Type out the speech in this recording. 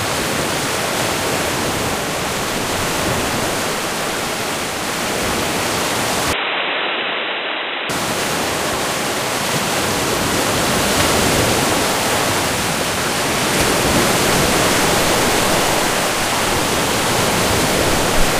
(no speech)